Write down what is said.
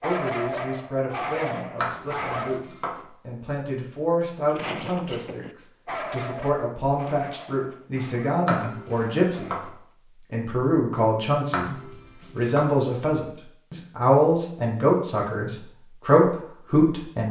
Over these we spread a flooring of split bamboo, and planted 4 stout tongue twisters to support a palm-thatched roof. The sagana, or gypsy, in Peru called chansu, resembles a pheasant. Owls and goat suckers croak, hoot, and